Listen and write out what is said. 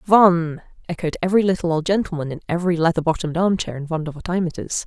"Von!" echoed every little old gentleman in every leather-bottomed armchair in Wonder what time it is.